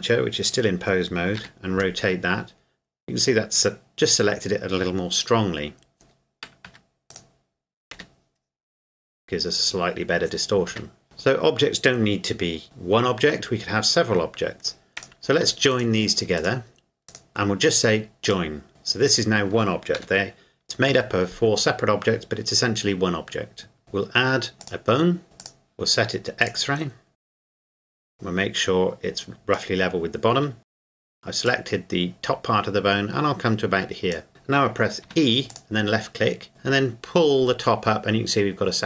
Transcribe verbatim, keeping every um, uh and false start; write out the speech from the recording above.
which is still in pose mode, and rotate that, you can see that's just selected it a little more strongly. Gives us a slightly better distortion. So objects don't need to be one object, we could have several objects. So let's join these together, and we'll just say join. So this is now one object there. It's made up of four separate objects, but it's essentially one object. We'll add a bone, we'll set it to X-ray. We'll make sure it's roughly level with the bottom. I've selected the top part of the bone and I'll come to about here. Now I press E and then left click and then pull the top up, and you can see we've got a